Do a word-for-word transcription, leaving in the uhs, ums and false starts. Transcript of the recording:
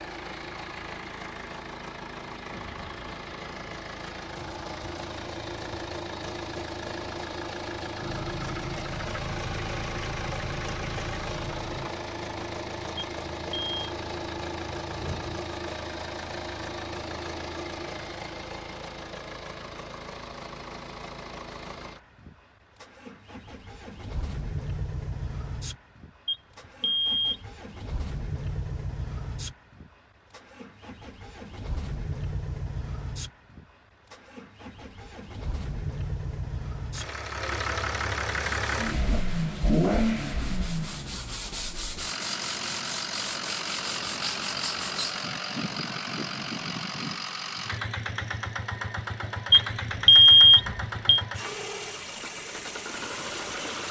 (no speech)